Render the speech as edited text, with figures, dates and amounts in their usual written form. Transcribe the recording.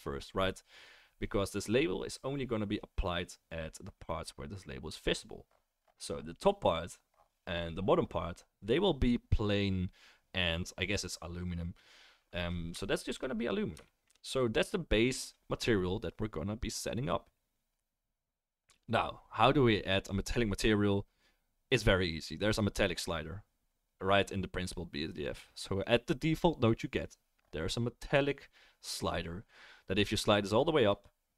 first, right? Because this label is only going to be applied at the parts where this label is visible. So the top part and the bottom part, they will be plain, and I guess it's aluminum. So that's just going to be aluminum. So that's the base material that we're going to be setting up. Now, how do we add a metallic material? It's very easy. There's a metallic slider right in the Principled BSDF. So at the default node you get, there's a metallic slider that if you slide this all the way up,